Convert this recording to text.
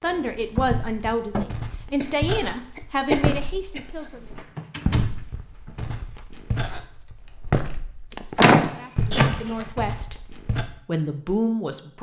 Thunder it was undoubtedly, and Diana, having made a hasty pilgrimage back to the northwest, when the boom was